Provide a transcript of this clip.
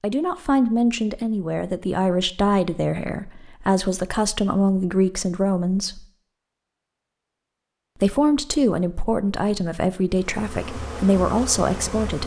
I do not find mentioned anywhere that the Irish dyed their hair, as was the custom among the Greeks and Romans. They formed, too, an important item of everyday traffic, and they were also exported.